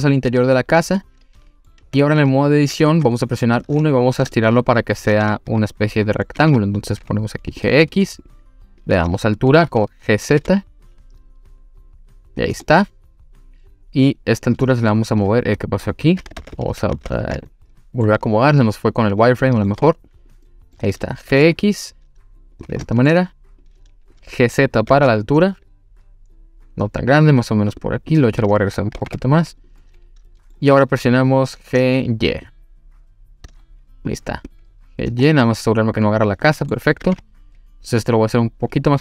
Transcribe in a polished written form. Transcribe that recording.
al interior de la casa. Y ahora en el modo de edición vamos a presionar 1 y vamos a estirarlo para que sea una especie de rectángulo. Entonces ponemos aquí GX, le damos altura con GZ. Y ahí está. Y esta altura se la vamos a mover. ¿Qué pasó aquí? Vamos a volver a acomodar. Se nos fue con el wireframe a lo mejor. Ahí está. GX. De esta manera. GZ para la altura. No tan grande, más o menos por aquí. Lo voy a regresar un poquito más. Y ahora presionamos GY. Ahí está. GY, nada más asegurarme que no agarra la casa. Perfecto. Entonces este lo voy a hacer un poquito más